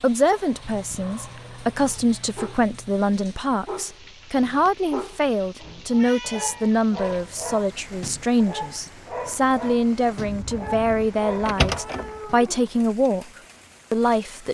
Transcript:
Observant persons, accustomed to frequent the London parks, can hardly have failed to notice the number of solitary strangers, sadly endeavouring to vary their lives by taking a walk, the life that